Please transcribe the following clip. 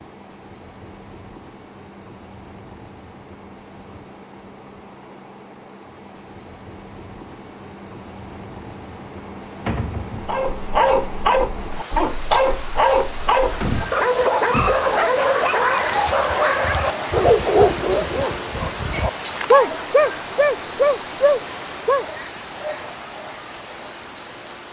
(no speech)